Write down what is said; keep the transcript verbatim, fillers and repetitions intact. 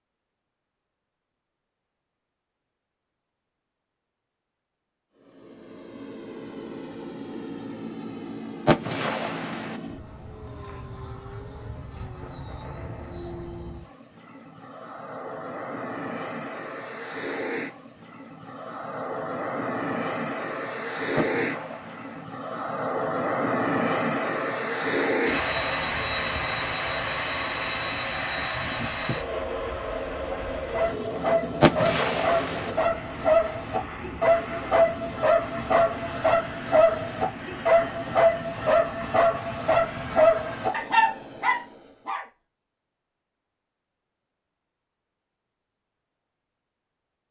(no speech)